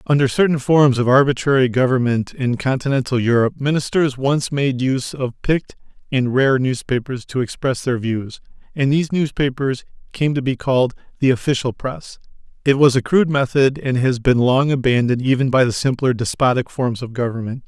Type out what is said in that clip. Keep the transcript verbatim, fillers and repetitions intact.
Under certain forms of arbitrary government in continental Europe, ministers once made use of picked and rare newspapers to express their views, and these newspapers came to be called the official press. It was a crude method and has been long abandoned even by the simpler despotic forms of government.